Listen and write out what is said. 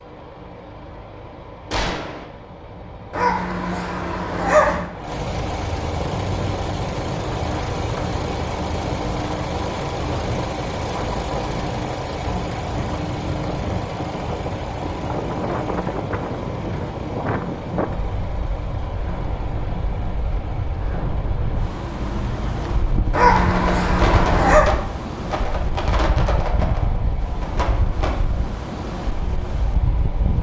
(no speech)